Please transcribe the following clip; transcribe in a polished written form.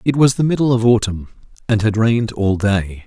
It was the middle of autumn, and had rained all day.